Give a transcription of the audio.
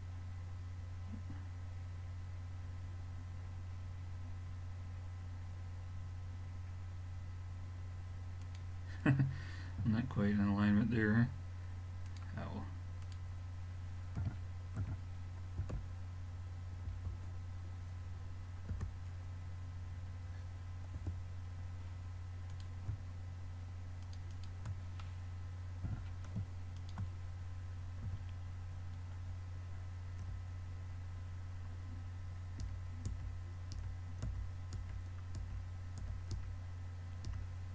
Not quite in alignment there. Oh.